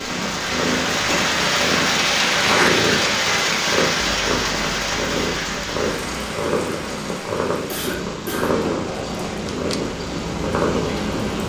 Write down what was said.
(no speech)